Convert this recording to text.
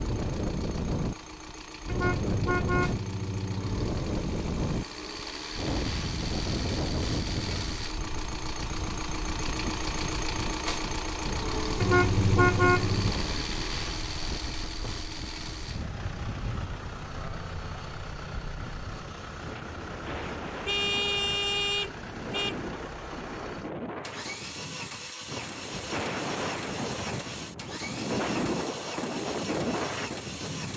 (no speech)